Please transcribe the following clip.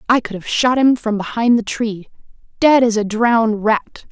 I could have shot him from behind the tree, dead as a drowned rat.